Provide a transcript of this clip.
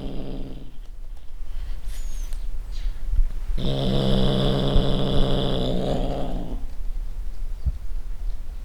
(no speech)